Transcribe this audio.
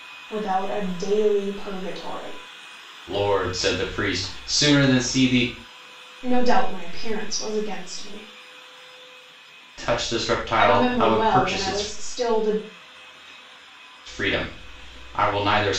without a daily purgatory. Lord, said the priest, sooner than see thee. No doubt my appearance was against me. Touch this reptile, I would purchase its still the freedom. I will neither